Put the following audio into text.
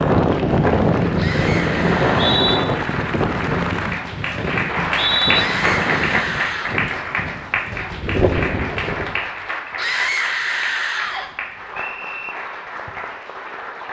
(no speech)